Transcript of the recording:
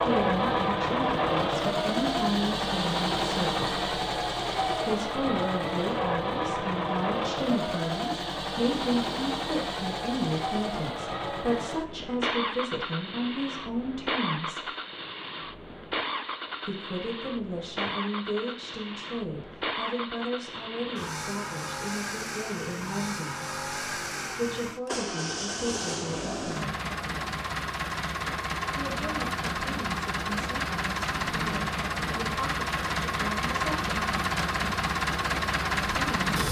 but such as would visit him on his own terms. He quitted the militia and engaged in trade, having brothers already established in a good way in London, which afforded him a favorable welcome. He had done it for feelings of consequence, and the pocket to draw himself in.